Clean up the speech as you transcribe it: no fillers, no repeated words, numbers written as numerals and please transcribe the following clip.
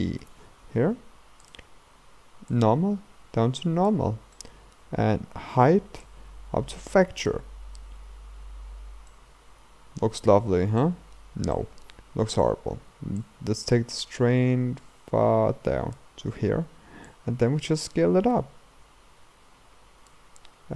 here, normal down to normal, and height up to factor. Looks lovely, huh? No, looks horrible. Let's take the strain far down to here, and then we just scale it up.